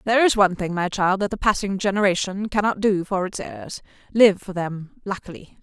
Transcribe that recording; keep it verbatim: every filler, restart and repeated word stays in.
There is one thing, my child, that the passing generation cannot do for its heirs. Live for them, luckily.